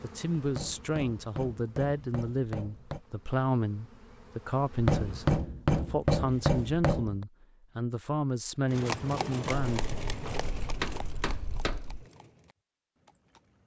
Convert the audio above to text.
The timbers strain to hold the dead and the living, the ploughmen, the carpenters, the fox-hunting gentlemen, and the farmers smelling of mutton brandy.